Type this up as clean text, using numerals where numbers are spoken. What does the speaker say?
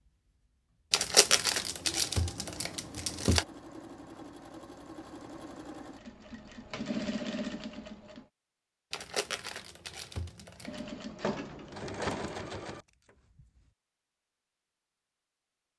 (no speech)